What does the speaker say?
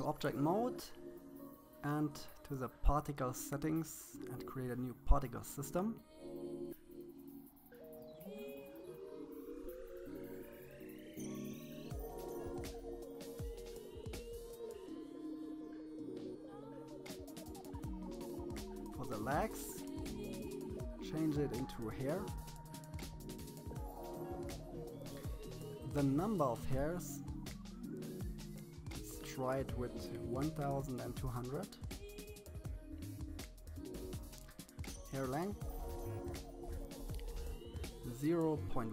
object mode and to the particle settings and create a new particle system. For the legs, change it into hair. The number of hairs, try it with 1200. Hair length 0.1.